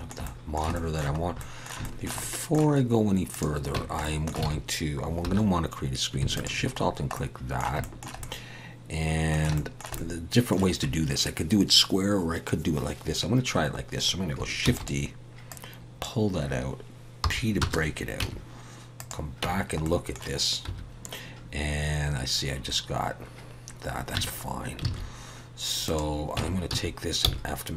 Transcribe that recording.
of the monitor that I want. Before I go any further, I'm going to want to create a screen. So I Shift-Alt and click that. And the different ways to do this. I could do it square or I could do it like this. I'm going to try it like this. So I'm going to go Shift-D, pull that out, P to break it out. Come back and look at this. And I see I just got that. That's fine. So I'm going to take this and after